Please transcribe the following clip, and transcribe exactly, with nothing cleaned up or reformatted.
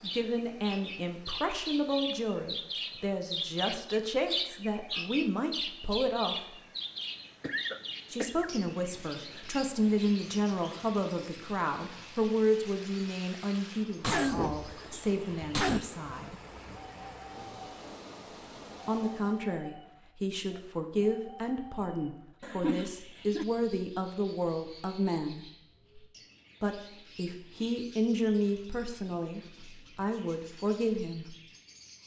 Given an impressionable jury, there's just a chance that we might pull it off. She spoke in a whisper, trusting that in the general hubbub of the crowd, her words would remain unheeded by all, save the man at her side. On the contrary, he should forgive and pardon, for this is worthy of the world of man. But if he injure me personally, I would forgive him.